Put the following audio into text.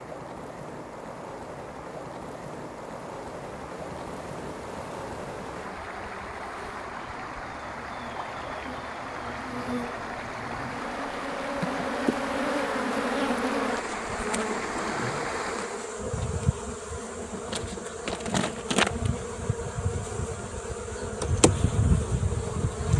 (no speech)